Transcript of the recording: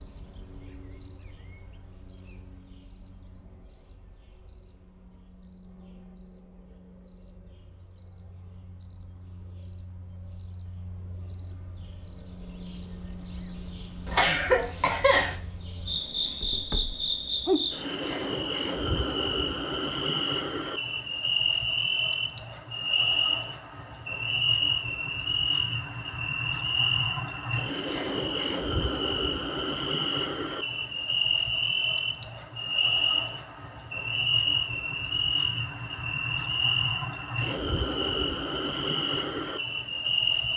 (no speech)